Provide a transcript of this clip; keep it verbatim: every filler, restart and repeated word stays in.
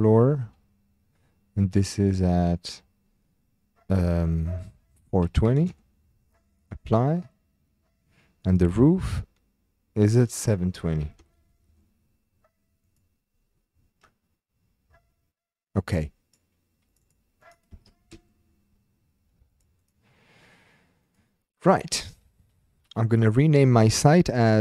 floor, and this is at um, four twenty. Apply, and the roof is at seven twenty. Okay. Right. I'm going to rename my site as